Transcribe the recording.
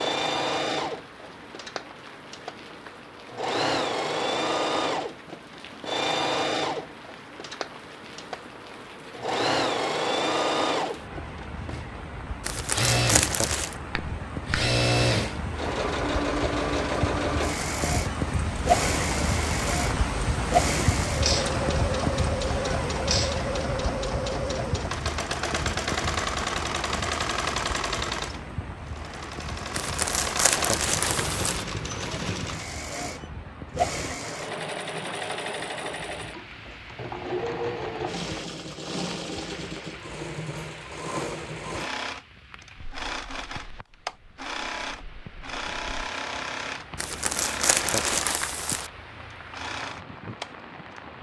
(no speech)